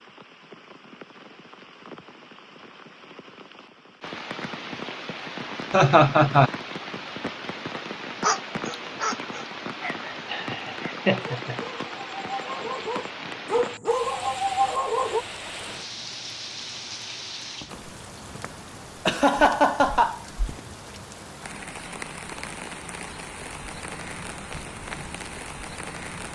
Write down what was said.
(no speech)